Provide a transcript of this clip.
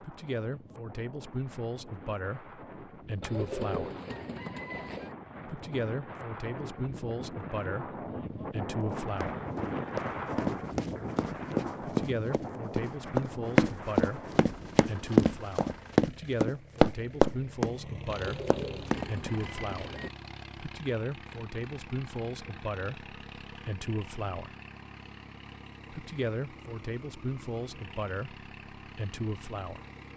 Put together 4 tablespoonfuls of butter and 2 of flour. Put together 4 tablespoonfuls of butter and 2 of flour. Put together 4 tablespoonfuls of butter and 2 of flour. Put together 4 tablespoonfuls of butter and 2 of flour. Put together 4 tablespoonfuls of butter and 2 of flour. Put together 4 tablespoonfuls of butter and 2 of flour.